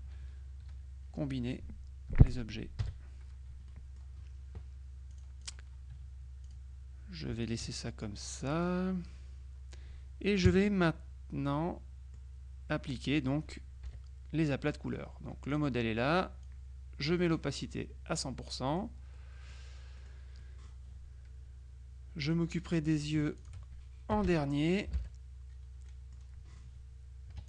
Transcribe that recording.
combiner les objets. Je vais laisser ça comme ça. Et je vais maintenant appliquer donc les aplats de couleurs. Donc le modèle est là. Je mets l'opacité à 100%. Je m'occuperai des yeux en dernier.